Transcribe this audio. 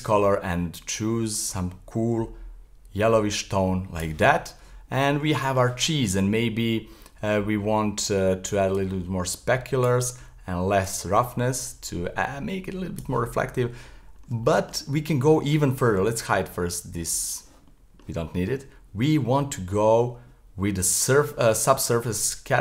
color and choose some cool yellowish tone like that. And we have our cheese, and maybe we want to add a little bit more speculars and less roughness to make it a little bit more reflective. But we can go even further. Let's hide first this, we don't need it. We want to go with the subsurface